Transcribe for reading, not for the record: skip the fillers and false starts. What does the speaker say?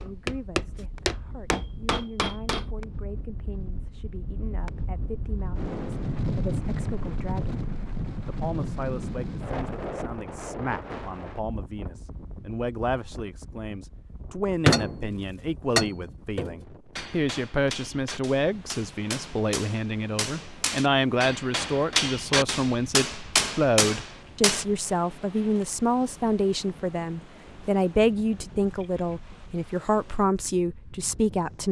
Rugriva stick the heart you and your 9 or 40 brave companions should be eaten up at 50 mouthfuls by this execrable dragon. The palm of Silas Wegg defends with a sounding smack upon the palm of Venus, and Wegg lavishly exclaims, "Twin in opinion, equally with feeling." "Here's your purchase, Mr. Wegg," says Venus, politely handing it over, "and I am glad to restore it to the source from whence it flowed." Just yourself of even the smallest foundation for them, then I beg you to think a little, and if your heart prompts you, to speak out to me.